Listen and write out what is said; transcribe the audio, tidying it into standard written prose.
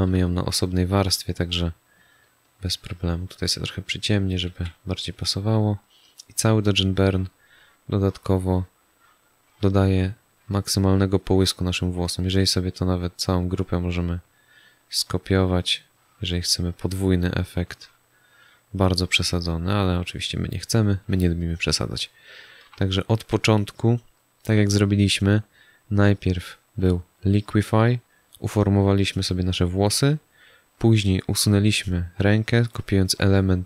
Mamy ją na osobnej warstwie, także bez problemu. Tutaj sobie trochę przyciemnię, żeby bardziej pasowało. I cały Dodge & Burn dodatkowo dodaje maksymalnego połysku naszym włosom. Jeżeli sobie to nawet całą grupę możemy skopiować, jeżeli chcemy podwójny efekt, bardzo przesadzony, ale oczywiście my nie chcemy, my nie lubimy przesadzać. Także od początku, tak jak zrobiliśmy, najpierw był Liquify, uformowaliśmy sobie nasze włosy, później usunęliśmy rękę, kopiując element